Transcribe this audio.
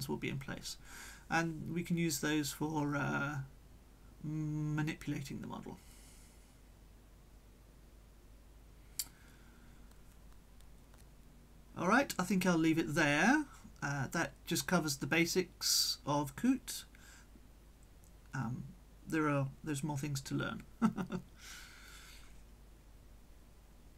will be in place, and we can use those for manipulating the model. Alright, I think I'll leave it there. That just covers the basics of Qt. There's more things to learn.